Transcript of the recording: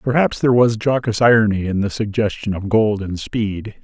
Perhaps there was jocose irony in the suggestion of gold and speed.